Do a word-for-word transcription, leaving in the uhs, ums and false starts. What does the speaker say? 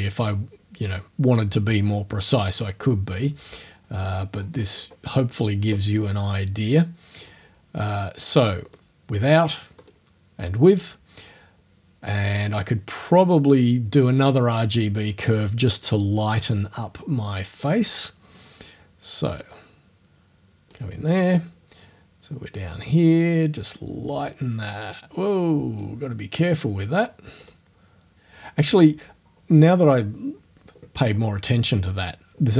If I, you know, wanted to be more precise, I could be, uh, but this hopefully gives you an idea. Uh, so without and with, and I could probably do another R G B curve just to lighten up my face. So go in there. So we're down here, just lighten that. Whoa, got to be careful with that. Actually, now that I paid more attention to that, there's